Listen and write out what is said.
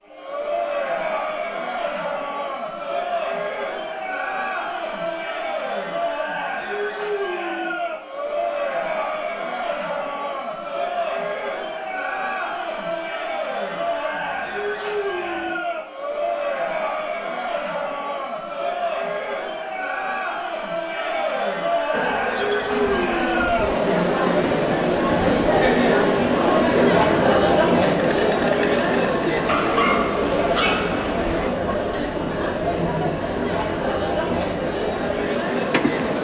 (no speech)